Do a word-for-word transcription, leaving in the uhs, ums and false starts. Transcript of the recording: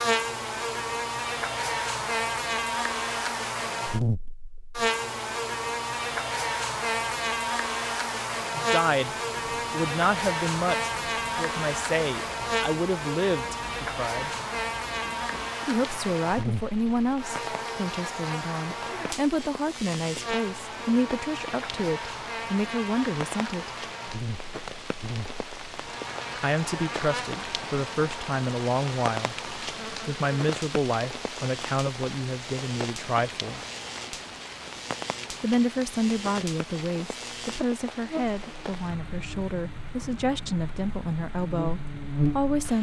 Died. Would not have been much. What can I say? I would have lived, he cried. He hopes to arrive before anyone else, Francesca went on, and put the hearth in a nice place, and lead Patricia up to it, and make her wonder who sent it. I am to be trusted, for the first time in a long while, with my miserable life on account of what you have given me to try for. The bend of her slender body at the waist, the pose of her head, the line of her shoulder, the suggestion of dimple in her elbow, always